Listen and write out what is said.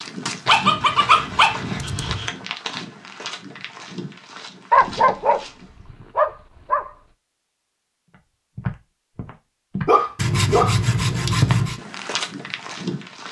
(no speech)